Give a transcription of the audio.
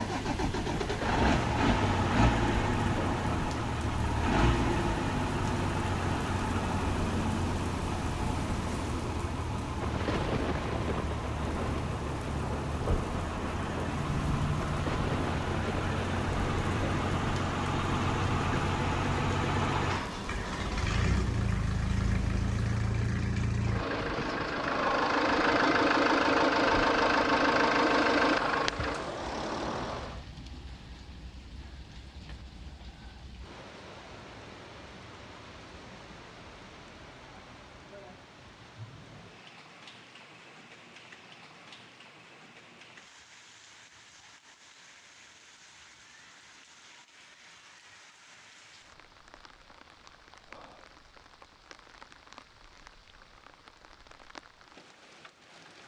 (no speech)